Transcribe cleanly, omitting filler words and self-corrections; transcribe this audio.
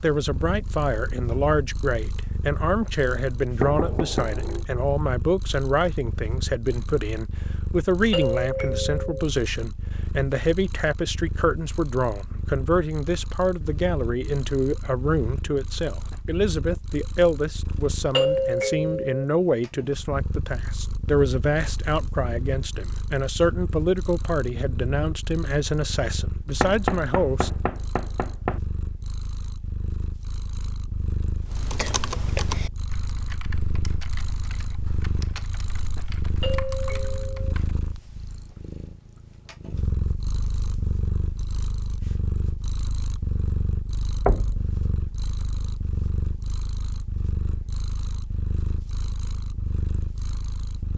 There was a bright fire in the large grate. An armchair had been drawn up beside it, and all my books and writing things had been put in, with a reading lamp in the central position, and the heavy tapestry curtains were drawn, converting this part of the gallery into a room to itself. Elizabeth, the eldest, was summoned, and seemed in no way to dislike the task. There was a vast outcry against him, and a certain political party had denounced him as an assassin. Besides my host,